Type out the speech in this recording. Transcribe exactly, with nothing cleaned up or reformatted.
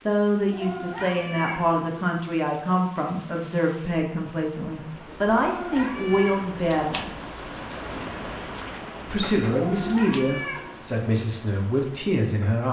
So they used to say in that part of the country I come from, observed Peg complacently. But I think oil's better. Priscilla and Miss Amelia, said Missus Snow with tears in her eyes.